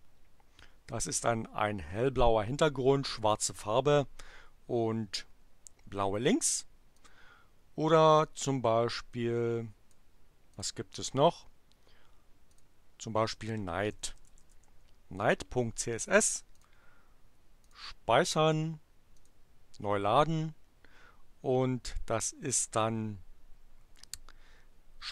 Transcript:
Das ist dann ein hellblauer Hintergrund, schwarze Farbe und blaue Links. Oder zum Beispiel, was gibt es noch? Zum Beispiel Night. Night.css. Speichern, neu laden und das ist dann